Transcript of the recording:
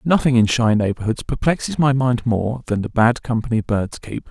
Nothing in shy neighbourhoods perplexes my mind more than the bad company birds keep.